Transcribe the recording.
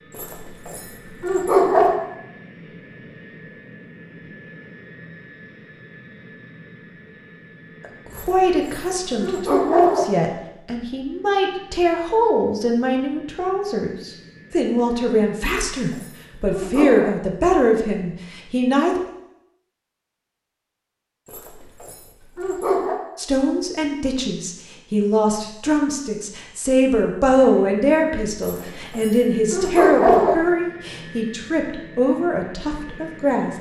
Quite accustomed to wolves yet, and he might tear holes in my new trousers. Then Walter ran faster, but fear got the better of him. He neither stones and ditches. He lost drumsticks, saber, bow, and air pistol, and in his terrible hurry he tripped over a tuft of grass